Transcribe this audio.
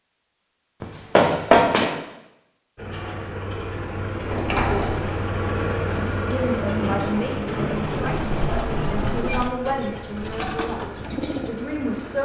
Even my mate was frightened, and stood on the ledge to where it was. The dream was so